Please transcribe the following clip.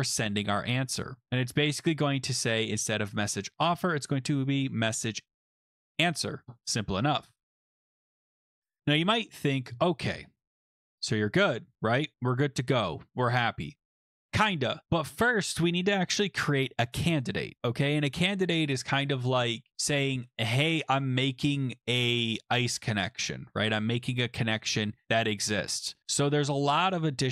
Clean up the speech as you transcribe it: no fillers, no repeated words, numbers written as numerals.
sending our answer. And it's basically going to say, instead of message offer, it's going to be message answer. Simple enough. Now you might think, okay, so you're good, right? We're good to go. We're happy. Kinda. But first, we need to actually create a candidate, okay? And a candidate is kind of like saying, hey, I'm making a ICE connection, right? I'm making a connection that exists. So there's a lot of additional